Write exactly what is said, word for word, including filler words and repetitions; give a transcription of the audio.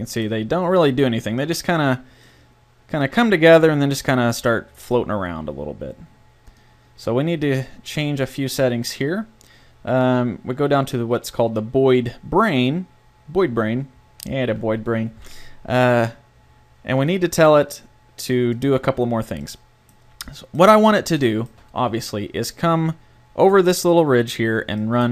You can see they don't really do anything. They just kind of kind of come together and then just kind of start floating around a little bit. So we need to change a few settings here. Um, we go down to what's called the Boyd brain. Boyd brain. Yeah, the Boyd brain. Uh, and we need to tell it to do a couple more things. So what I want it to do, obviously, is come over this little ridge here and run